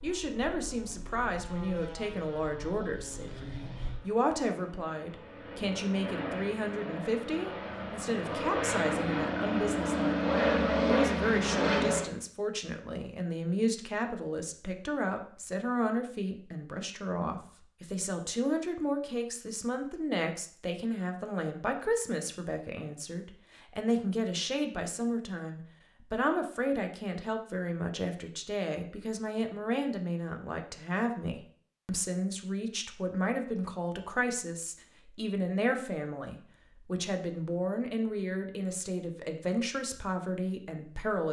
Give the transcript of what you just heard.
"You should never seem surprised when you have taken a large order," said he. "You ought to have replied, 'Can't you make it 350?' instead of capsizing in that unbusinesslike way." It was a very short distance, fortunately, and the amused capitalist picked her up, set her on her feet, and brushed her off. "If they sell 200 more cakes this month and next, they can have the lamp by Christmas," Rebecca answered, "and they can get a shade by summertime. But I'm afraid I can't help very much after today, because my Aunt Miranda may not like to have me." Simpsons reached what might have been called a crisis, even in their family, which had been born and reared in a state of adventurous poverty and perilous